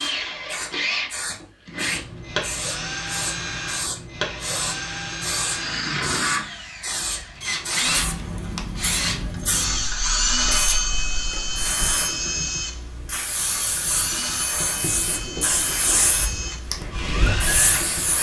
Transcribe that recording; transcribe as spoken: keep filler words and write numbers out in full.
(no speech)